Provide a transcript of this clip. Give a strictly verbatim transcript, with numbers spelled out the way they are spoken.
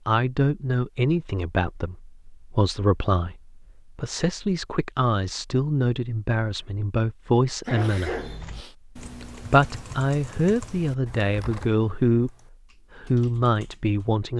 "I don't know anything about them," was the reply. But Cecily's quick eyes still noted embarrassment in both voice and manner. "But I heard the other day of a girl who... who might be wanting